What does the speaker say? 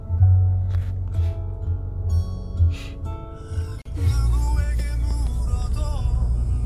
(no speech)